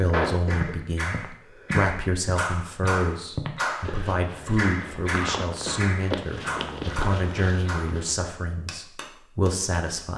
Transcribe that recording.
is only beginning. Wrap yourself in furs and provide food, for we shall soon enter upon a journey where your sufferings will satisfy.